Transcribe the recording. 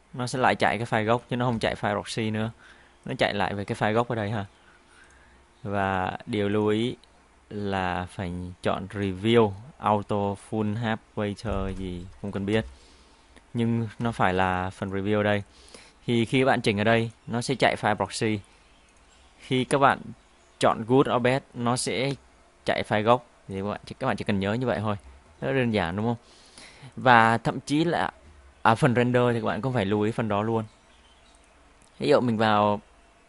nó sẽ lại chạy cái file gốc chứ nó không chạy file proxy nữa, nó chạy lại về cái file gốc ở đây ha. Và điều lưu ý là phải chọn review auto full half waiter gì không cần biết, nhưng nó phải là phần review ở đây. Thì khi các bạn chỉnh ở đây nó sẽ chạy file proxy, khi các bạn chọn good or bad nó sẽ chạy file gốc. Thì các bạn chỉ cần nhớ như vậy thôi, rất đơn giản đúng không? Và thậm chí là phần render thì các bạn cũng phải lưu ý phần đó luôn. Ví dụ mình vào